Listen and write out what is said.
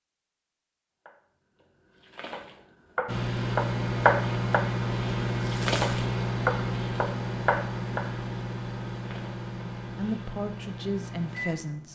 And the partridges and pheasants